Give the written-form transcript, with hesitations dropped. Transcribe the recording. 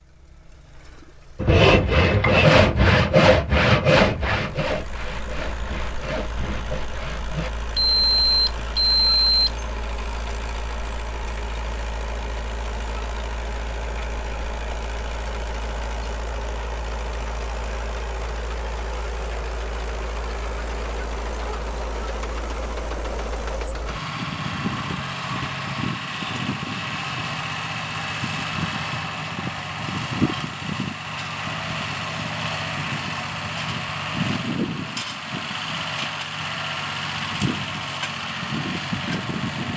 (no speech)